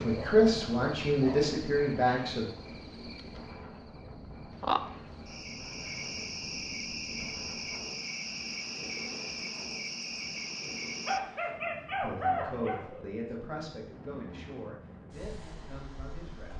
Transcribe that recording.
With Chris watching the disappearing backs of... At the prospect of going ashore, Ned becomes on his raft.